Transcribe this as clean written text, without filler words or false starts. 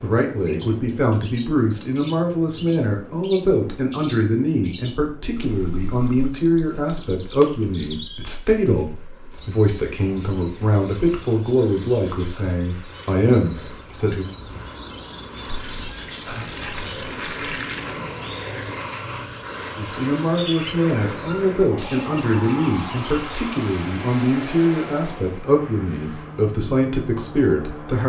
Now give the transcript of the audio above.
The right leg would be found to be bruised in a marvelous manner all about and under the knee, and particularly on the interior aspect of the knee. "It's fatal!" A voice that came from around a fitful glow of light was saying. "I am," said Hooper. In a marvelous manner all about and under the knee, and particularly on the interior aspect of the knee, of the scientific spirit, the heart.